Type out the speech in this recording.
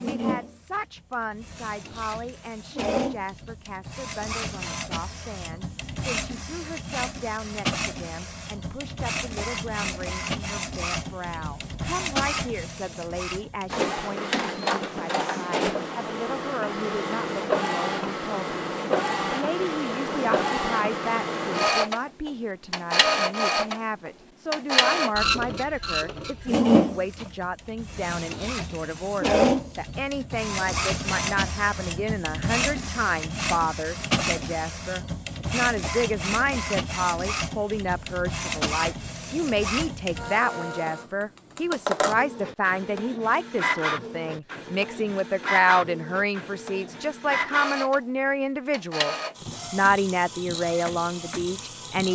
We had such fun, sighed Polly, and she and Jasper cast their bundles on the soft sand. Then she threw herself down next to them and pushed up the little brown ring to her damp brow. "Come right here," said the lady, as she pointed to the seat by the side of a little girl who did not look any older than Poldie. "The lady who usually occupies that seat will not be here tonight, and you can have it. So do I mark my Baedeker. It's the easiest way to jot things down in any sort of order." "That anything like this might not happen again in 100 times, father," said Jasper. "It's not as big as mine," said Polly, holding up hers to the light. "You made me take that one, Jasper." He was surprised to find that he liked this sort of thing, mixing with the crowd and hurrying for seats just like common ordinary individuals, nodding at the array along the beach, and